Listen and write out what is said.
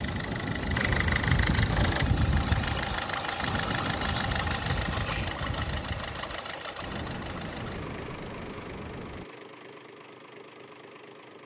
(no speech)